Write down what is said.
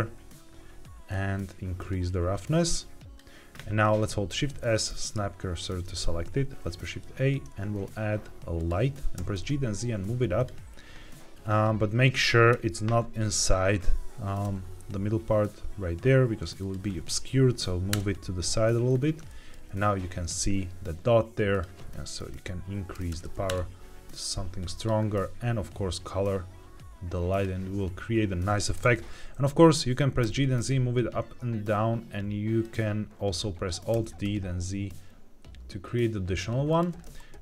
and increase the roughness. And now let's hold Shift S, snap cursor to select it. Let's press Shift A and we'll add a light and press G then Z and move it up. But make sure it's not inside the middle part right there, because it will be obscured. So move it to the side a little bit. And now you can see the dot there. And so you can increase the power to something stronger, and of course color the light, and it will create a nice effect. And of course you can press G then Z, move it up and down, and you can also press Alt D then Z to create the additional one.